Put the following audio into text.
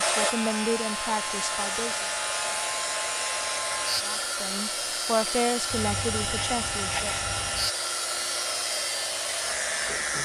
recommended and practiced by business. For affairs connected with the chancellorship.